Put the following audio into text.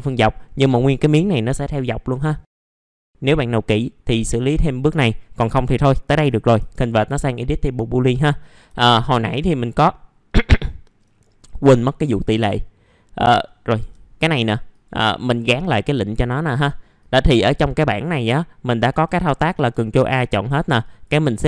phần dọc, nhưng mà nguyên cái miếng này nó sẽ theo dọc luôn ha. Nếu bạn nào kỹ thì xử lý thêm bước này, còn không thì thôi, tới đây được rồi, convert nó sang editable boolean ha. Hồi nãy thì mình có quên mất cái vụ tỷ lệ. Rồi, cái này nè, mình gán lại cái lệnh cho nó nè ha. Đó thì ở trong cái bảng này á, mình đã có cái thao tác là Ctrl A chọn hết nè, cái mình